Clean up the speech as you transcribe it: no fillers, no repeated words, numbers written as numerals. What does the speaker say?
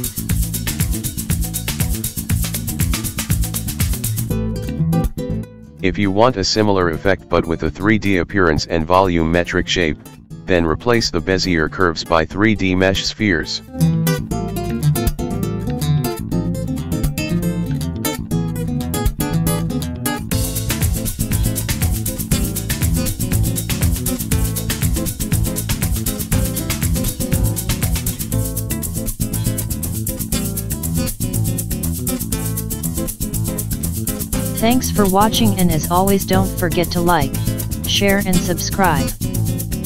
If you want a similar effect but with a 3D appearance and volumetric shape, then replace the Bezier curves by 3D mesh spheres. Thanks for watching, and as always don't forget to like, share and subscribe.